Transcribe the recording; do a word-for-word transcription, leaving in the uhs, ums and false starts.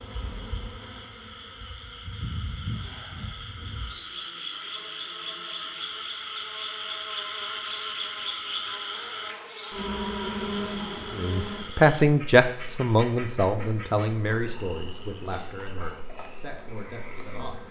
Passing jests among themselves and telling merry stories with laughter and mirth. Step more densely than I.